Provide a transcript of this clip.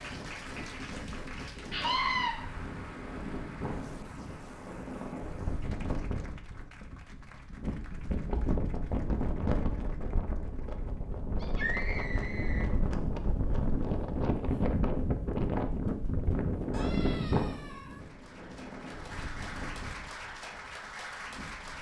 (no speech)